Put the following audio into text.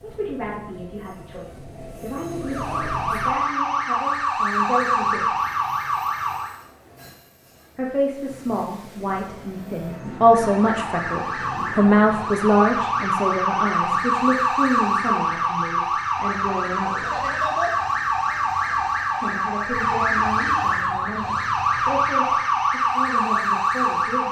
Which would you rather be if you had the choice? Surviving the group, travel, or enjoy the group? Her face was small, white and thin, also much freckled. Her mouth was large, and so were her eyes, which looked green and sunny to me, and glowing out. Had a pretty boy in my life, but I